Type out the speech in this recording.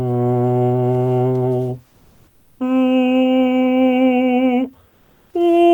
(no speech)